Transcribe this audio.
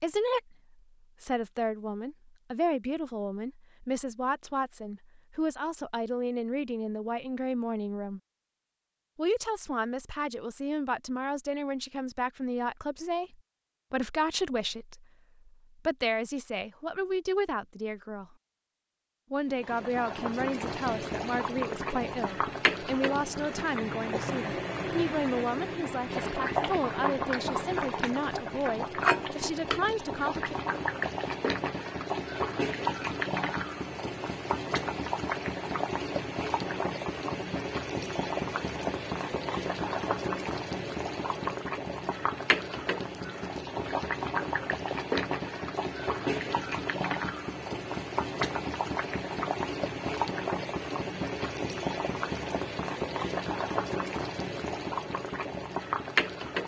"Isn't it?" said a third woman, a very beautiful woman, Mrs. Watts Watson, who was also idling and reading in the white and gray morning room. "Will you tell Swann Miss Paget will see him about tomorrow's dinner when she comes back from the yacht club today? But if God should wish it. But there, as you say, what would we do without the dear girl?" One day Gabrielle came running to tell us that Marguerite was quite ill, and we lost no time in going to see her. Can you blame a woman whose life is packed full of other things she simply cannot avoid, if she declines to complicate